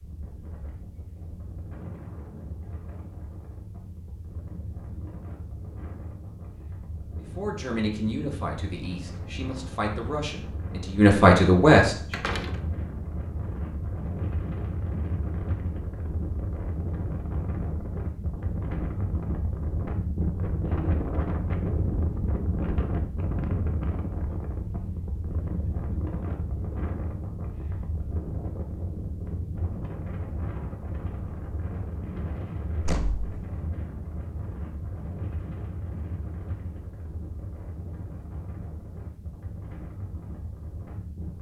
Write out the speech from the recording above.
Before Germany can unify to the east, she must fight the Russian, and to unify to the west,